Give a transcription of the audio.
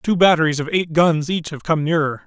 2 batteries of 8 guns each have come nearer.